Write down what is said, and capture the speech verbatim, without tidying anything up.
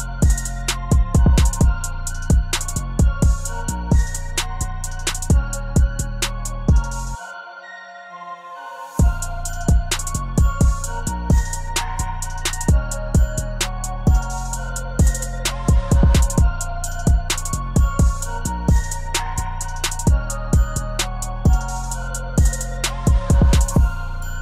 (no speech)